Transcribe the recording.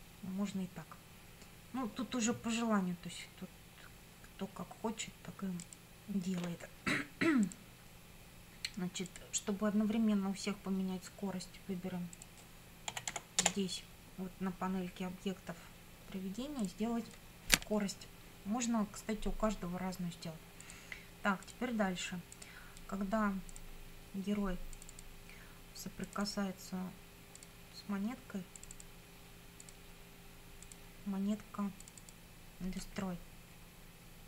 Можно и так. Ну, тут уже по желанию, то есть тут кто как хочет, так и делает. Значит, чтобы одновременно у всех поменять скорость, выберем здесь, вот на панельке объектов приведения, сделать скорость. Можно, кстати, у каждого разную сделать. Так, теперь дальше. Когда герой соприкасается с монеткой, монетка destroy.